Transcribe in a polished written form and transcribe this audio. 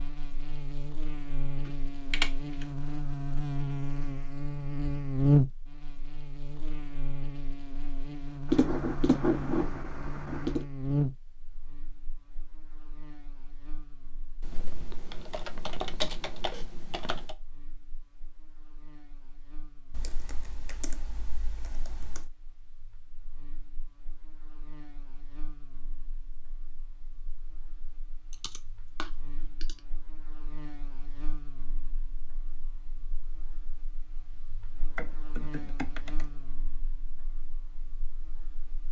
(no speech)